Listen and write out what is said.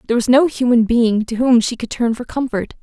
There was no human being to whom she could turn for comfort.